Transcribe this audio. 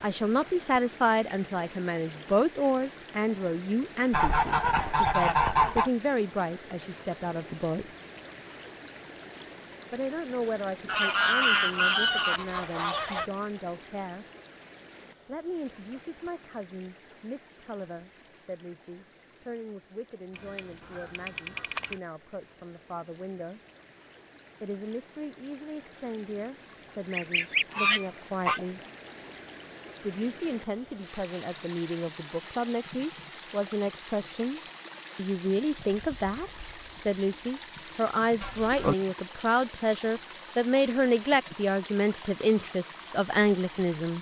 I shall not be satisfied until I can manage both oars and row you and Lucy, she said, looking very bright as she stepped out of the boat. But I don't know whether I could take anything more difficult now than Bougon Dolcaire. Let me introduce you to my cousin, Miss Tulliver, said Lucy, turning with wicked enjoyment toward Maggie, who now approached from the farther window. It is a mystery easily explained, dear, said Maggie, looking up quietly. Did Lucy intend to be present at the meeting of the book club next week? Was the next question. Do you really think of that? Said Lucy, her eyes brightening with a proud pleasure that made her neglect the argumentative interests of Anglicanism.